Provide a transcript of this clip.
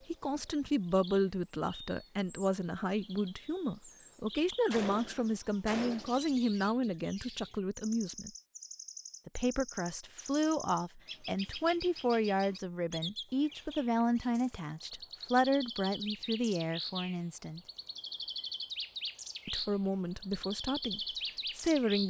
He constantly bubbled with laughter and was in a high good humor, occasional remarks from his companion causing him now and again to chuckle with amusement. The paper crust flew off, and 24 yards of ribbon, each with a valentine attached, fluttered brightly through the air for an instant. For a moment before starting, savoring